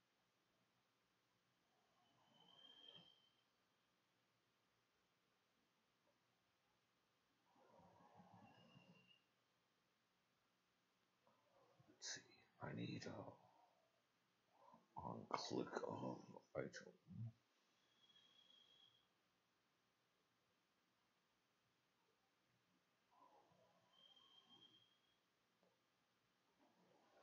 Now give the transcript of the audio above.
Let's see, I need on click of item.